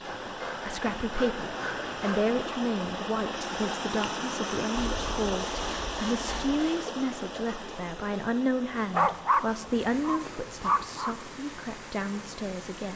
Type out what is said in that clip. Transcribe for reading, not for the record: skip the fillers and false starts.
a scrap of paper, and there it remained, white against the darkness of the unreached forest, a mysterious message left there by an unknown hand, whilst the unknown footsteps softly crept down the stairs again.